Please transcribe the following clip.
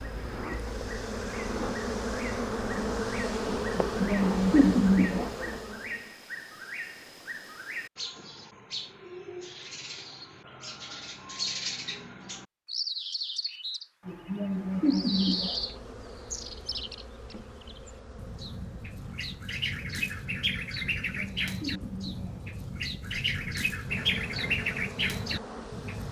(no speech)